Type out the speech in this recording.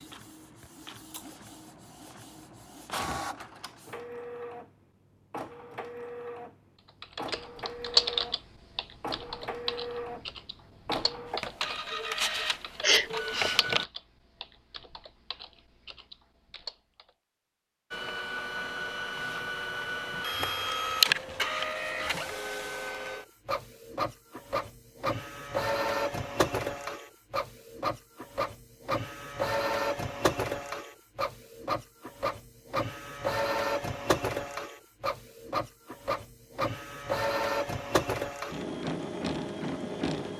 (no speech)